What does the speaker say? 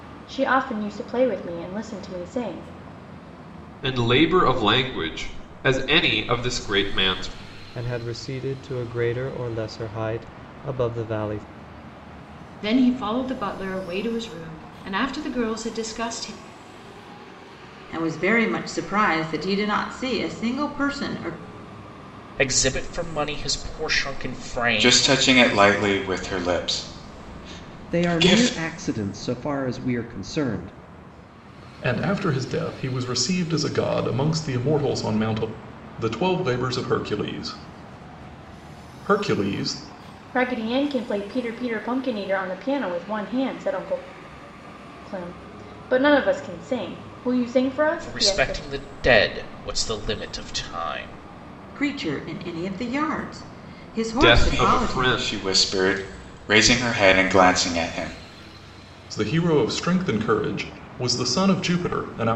She often used to play with me and listen to me sing. And labor of language, as any of this great man's, and had receded to a greater or lesser height above the valley. Then he followed the butler away to his room, and after the girls had discussed him, and was very much surprised that he did not see a single person or exhibit for money his poor shrunken frame, just touching it lightly with her lips. They are mere accidents so far as we are concerned. And after his death he was received as a god amongst the immortals on Mount the 12 labors of Hercules. Hercules, Raggedy Ann can play Peter Peter Pumpkin Eater on the piano with one hand, said Uncle Clem. But none of us can sing. Will you sing for us? For respecting the dead, what's the limit of time? Creature in any of the yards. His horse death of a friend, she whispered, raising her head and glancing at him. The hero of strength and courage was the son of Jupiter, and